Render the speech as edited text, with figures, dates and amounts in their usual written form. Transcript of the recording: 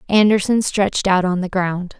Anderson stretched out on the ground.